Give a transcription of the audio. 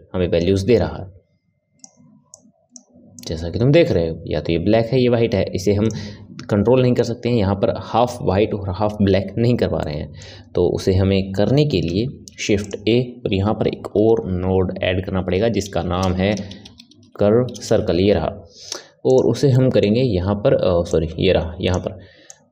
हमें वैल्यूज़ दे रहा है, जैसा कि तुम देख रहे हो। या तो ये ब्लैक है, ये वाइट है, इसे हम कंट्रोल नहीं कर सकते हैं। यहाँ पर हाफ वाइट और हाफ ब्लैक नहीं करवा रहे हैं, तो उसे हमें करने के लिए शिफ्ट ए और यहाँ पर एक और नोड ऐड करना पड़ेगा जिसका नाम है कर्व सर्कल, ये रहा। और उसे हम करेंगे यहाँ पर ये रहा यहाँ पर,